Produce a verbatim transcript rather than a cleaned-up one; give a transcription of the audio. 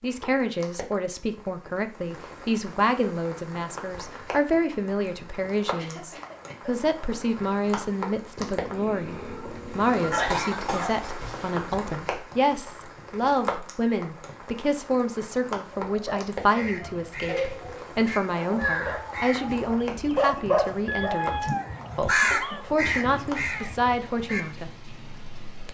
These carriages, or to speak more correctly, these wagon-loads of maskers, are very familiar to Parisians. Cosette perceived Marius in the midst of a glory. Marius perceived Cosette on an altar. Yes, love, women, the kiss forms the circle from which I defy you to escape. And for my own part, I should be only too happy to re-enter it. Fortunatus beside Fortunata.